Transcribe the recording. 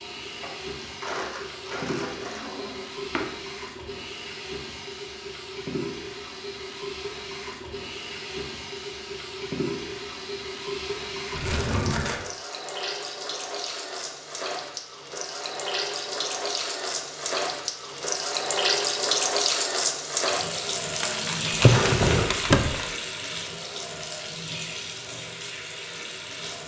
(no speech)